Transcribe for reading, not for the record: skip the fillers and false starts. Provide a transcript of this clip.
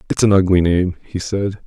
"It's an ugly name," he said.